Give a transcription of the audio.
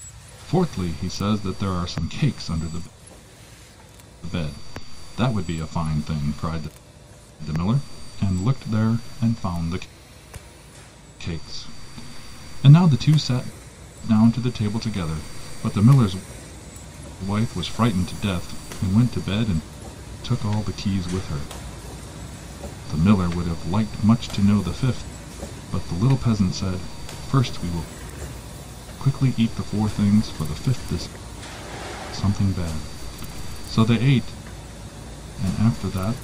Fourthly, he says that there are some cakes under the bed. That would be a fine thing, cried the miller, and looked there and found the cakes. And now the two sat down to the table together, but the miller's wife was frightened to death, and went to bed and took all the keys with her. The miller would have liked much to know the fifth, but the little peasant said, "First we will quickly eat the 4 things, for the 5th is something bad." So they ate, and after that